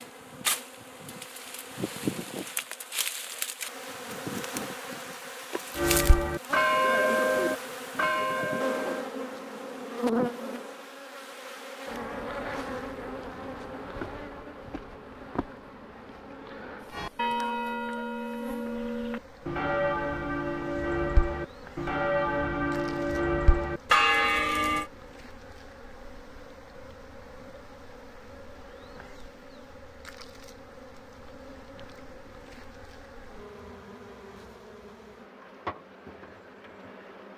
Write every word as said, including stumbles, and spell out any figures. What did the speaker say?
(no speech)